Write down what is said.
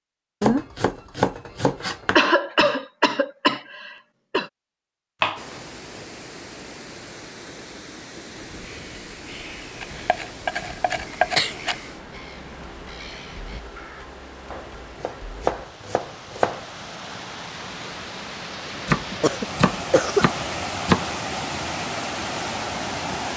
(no speech)